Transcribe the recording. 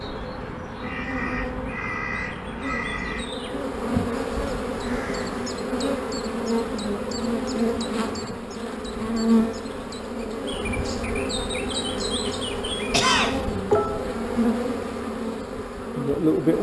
A little bit